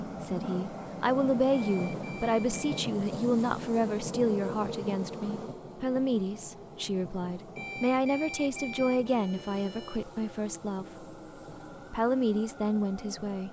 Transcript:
said he, "I will obey you, but I beseech you that you will not forever steel your heart against me." "Palamedes," she replied, "may I never taste of joy again if I ever quit my first love." Palamedes then went his way.